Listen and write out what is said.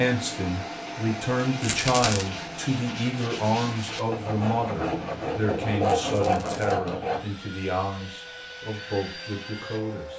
Cranston returned the child to the eager arms of the mother, there came a sudden terror into the eyes of both the Dakotas.